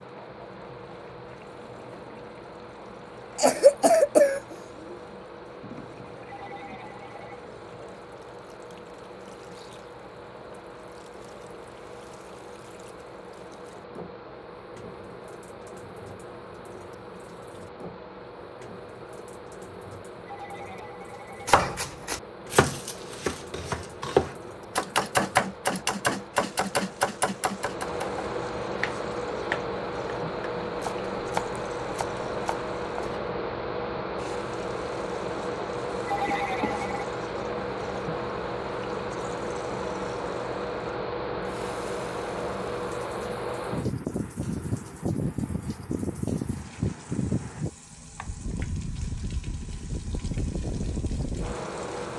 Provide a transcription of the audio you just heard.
(no speech)